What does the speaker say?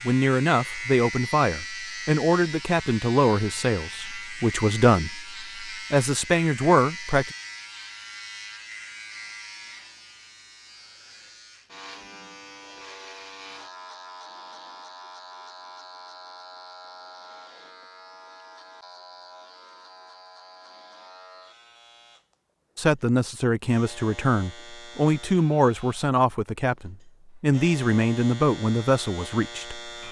When near enough, they opened fire and ordered the captain to lower his sails, which was done. As the Spaniards were practically set the necessary canvas to return, only 2 Moors were sent off with the captain, and these remained in the boat when the vessel was reached.